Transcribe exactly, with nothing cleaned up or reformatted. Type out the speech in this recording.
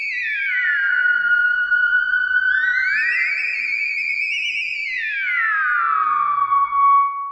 (no speech)